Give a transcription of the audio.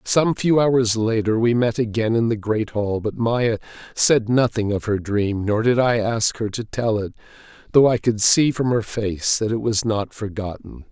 Some few hours later we met again in the great hall, but Maya said nothing of her dream, nor did I ask her to tell it, though I could see from her face that it was not forgotten.